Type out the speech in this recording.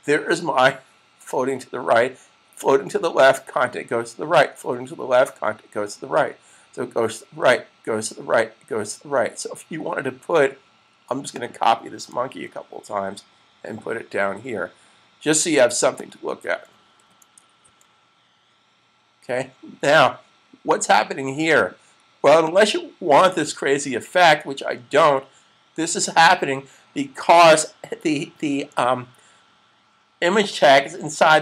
There is my floating to the right, floating to the left, content goes to the right, floating to the left, content goes to the right. So it goes to the right, goes to the right, goes to the right. So if you wanted to put, I'm just going to copy this monkey a couple of times and put it down here, just so you have something to look at. Okay, now what's happening here? Well, unless you want this crazy effect, which I don't, this is happening because the image tag is inside